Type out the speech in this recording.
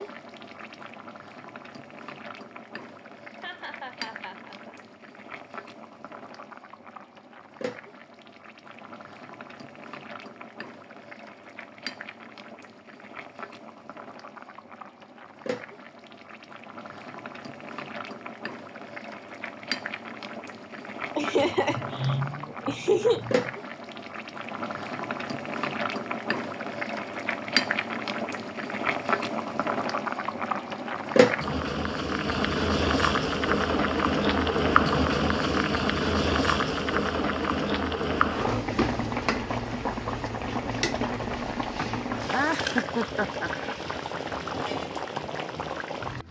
(no speech)